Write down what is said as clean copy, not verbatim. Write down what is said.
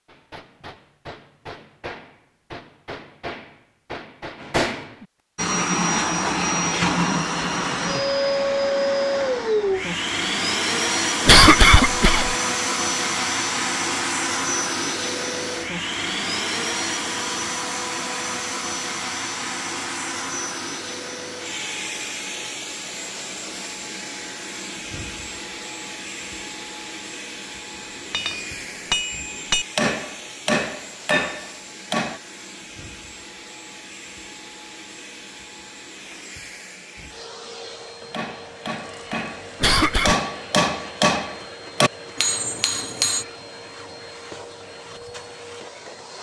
(no speech)